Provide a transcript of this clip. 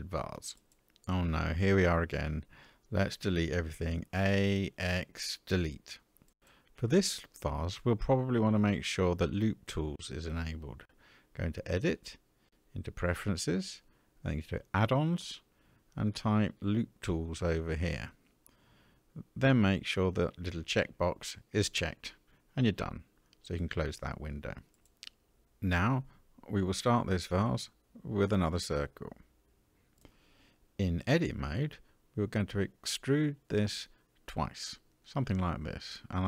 vase. Oh no, here we are again. Let's delete everything. AX delete. For this vase, we'll probably want to make sure that Loop Tools is enabled. Go into Edit, into Preferences, and you do Add-ons, and type Loop Tools over here. Then make sure that little checkbox is checked, and you're done. So you can close that window. Now we will start this vase with another circle. In Edit mode, we're going to extrude this twice, something like this, and